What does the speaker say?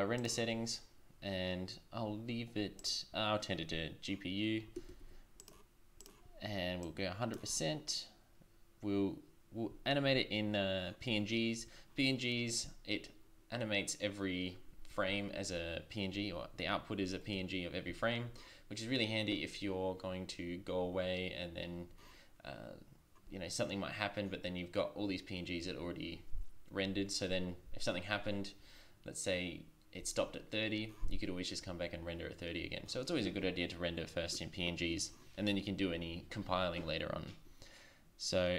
render settings, and I'll leave it, I'll turn it to GPU, and we'll go 100%. We'll animate it in PNGs. PNGs, it animates every frame as a PNG, or the output is a PNG of every frame, which is really handy if you're going to go away and then you know, something might happen, but then you've got all these PNGs that are already rendered. So then if something happened, let's say it stopped at 30, you could always just come back and render at 30 again. So it's always a good idea to render first in PNGs, and then you can do any compiling later on. So